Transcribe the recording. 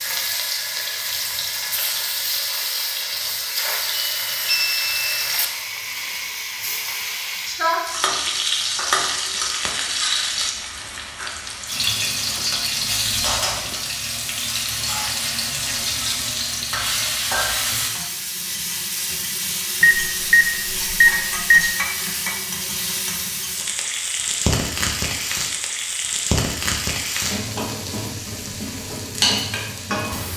(no speech)